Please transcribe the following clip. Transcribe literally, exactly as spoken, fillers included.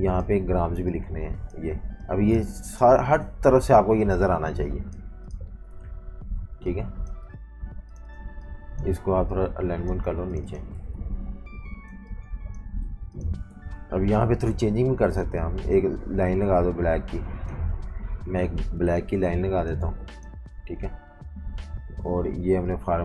यहाँ पे ग्राम्स भी लिखने हैं। ये अभी ये हर तरफ से आपको ये नज़र आना चाहिए, ठीक है। इसको आप थोड़ा अलाइनमेंट कर लो नीचे। अब यहाँ पे थोड़ी चेंजिंग भी कर सकते हैं हम। एक लाइन लगा दो ब्लैक की, मैं एक ब्लैक की लाइन लगा देता हूँ, ठीक है। और ये हमने फार्म